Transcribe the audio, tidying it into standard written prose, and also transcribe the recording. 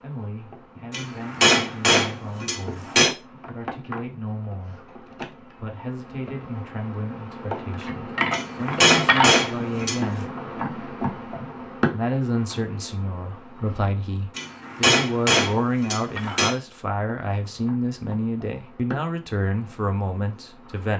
Emily, having once taken my arm hold, could articulate no more, but hesitated in trembling expectation. "When can I see the Chevalier again?" "That is uncertain, Signora," replied he. "There he was roaring out in the hottest fire I have seen this many a day." We now returned for a moment to Venice.